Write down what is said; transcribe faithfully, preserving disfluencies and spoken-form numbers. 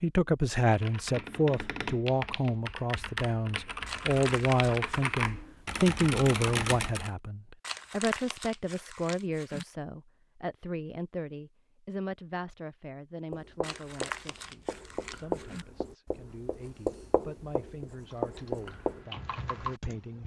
He took up his hat and set forth to walk home across the downs, all the while thinking, thinking over what had happened. A retrospect of a score of years or so, at three and thirty, is a much vaster affair than a much longer one at fifty. Some typists can do eighty, but my fingers are too old for that. But her painting